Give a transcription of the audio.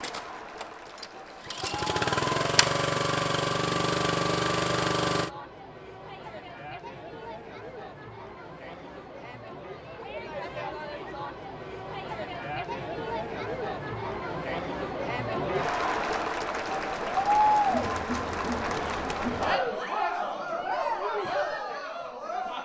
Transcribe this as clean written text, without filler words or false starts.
(no speech)